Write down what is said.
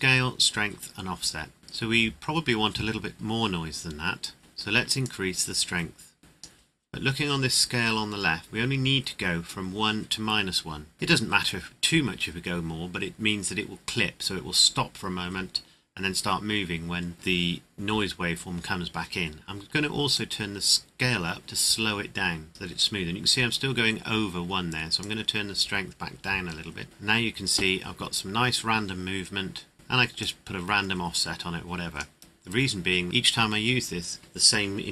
scale, strength and offset. So we probably want a little bit more noise than that. So let's increase the strength. But looking on this scale on the left, we only need to go from 1 to -1. It doesn't matter too much if we go more, but it means that it will clip, so it will stop for a moment and then start moving when the noise waveform comes back in. I'm going to also turn the scale up to slow it down so that it's smooth. And you can see I'm still going over 1 there, so I'm going to turn the strength back down a little bit. Now you can see I've got some nice random movement, and I can just put a random offset on it, whatever. The reason being, each time I use this, the same